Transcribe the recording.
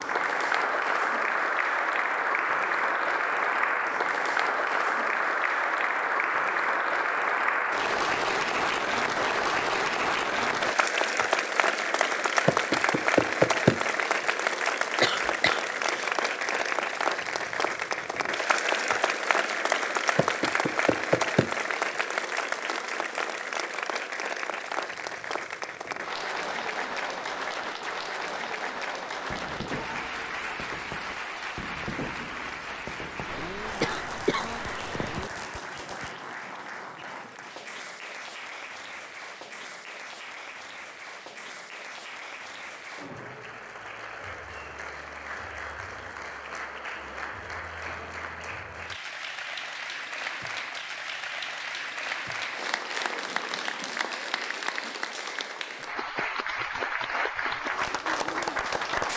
(no speech)